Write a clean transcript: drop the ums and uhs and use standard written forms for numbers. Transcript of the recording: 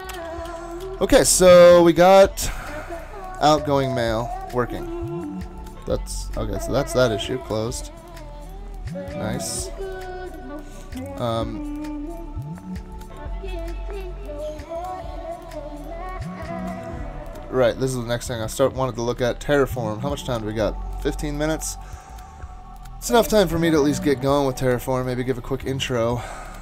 Okay, so we got outgoing mail working. That's okay, so that's that issue closed. Nice. Right, this is the next thing I wanted to look at. Terraform. How much time do we got? 15 minutes? It's enough time for me to at least get going with Terraform. Maybe give a quick intro.